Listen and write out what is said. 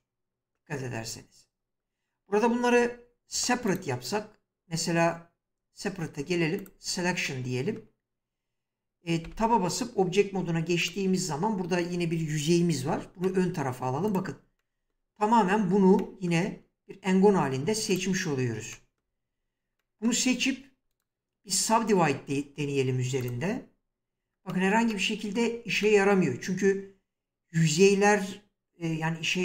Dikkat ederseniz. Burada bunları separate yapsak, mesela separate'a gelelim, selection diyelim. Tab'a basıp object moduna geçtiğimiz zaman burada yine bir yüzeyimiz var. Bunu ön tarafa alalım. Bakın. Tamamen bunu yine bir engon halinde seçmiş oluyoruz. Bunu seçip bir subdivide deneyelim üzerinde. Bakın herhangi bir şekilde işe yaramıyor. Çünkü yüzeyler yani işe